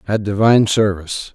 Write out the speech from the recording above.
at divine service.